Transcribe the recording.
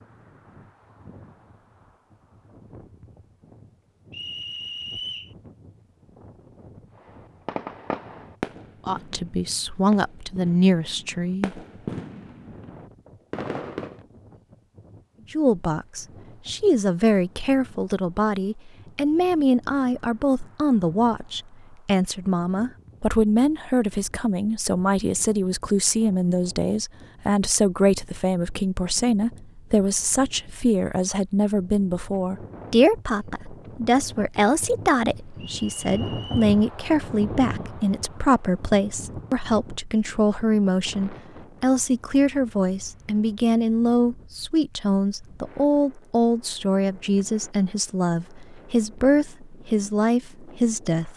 Ought to be swung up to the nearest tree. Jewel Box. She is a very careful little body, and Mammy and I are both on the watch, answered Mamma. But when men heard of his coming, so mighty a city was Clusium in those days, and so great the fame of King Porsena, there was such fear as had never been before. Dear Papa, that's where Elsie thought it, she said, laying it carefully back in its proper place. For help to control her emotion, Elsie cleared her voice and began in low, sweet tones the old story of Jesus and his love, his birth, his life, his death.